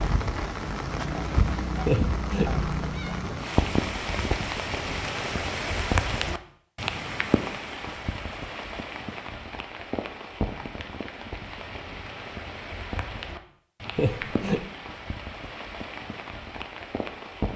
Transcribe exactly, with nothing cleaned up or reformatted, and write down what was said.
(no speech)